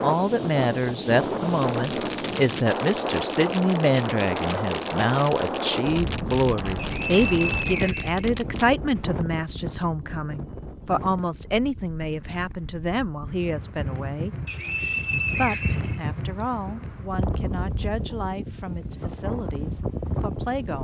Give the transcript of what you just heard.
All that matters at the moment is that Mr. Sydney Mandragon has now achieved glory." Babies give an added excitement to the master's homecoming, for almost anything may have happened to them while he has been away. But, after all, one cannot judge life from its facilities for playgoing.